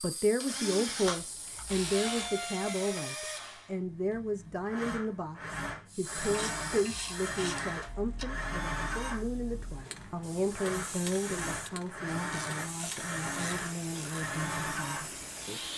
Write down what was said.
But there was the old horse, and there was the cab all right, and there was Diamond in the box, his pale face looking triumphant with a full moon in the twilight. A lantern burned in the house lamp as a log, and the old man rode by the side.